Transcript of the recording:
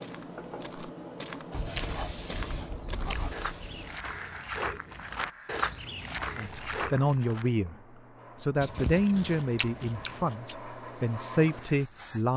Than on your rear, so that the danger may be in front and safety lies